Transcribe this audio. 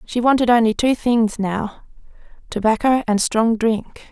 She wanted only 2 things now: tobacco and strong drink.